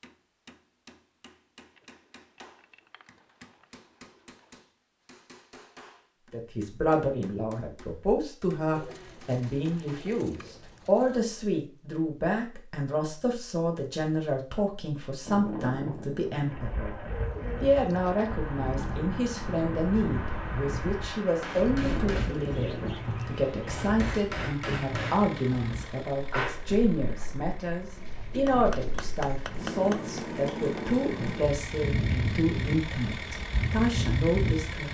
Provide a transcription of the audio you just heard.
That his brother-in-law had proposed to her and been refused. All the suite drew back, and Rostóv saw the general talking for some time to the Emperor. Pierre now recognized in his friend a need with which he was only too familiar, to get excited and to have arguments about extraneous matters in order to stifle thoughts that were too oppressive and too intimate. Natásha noticed her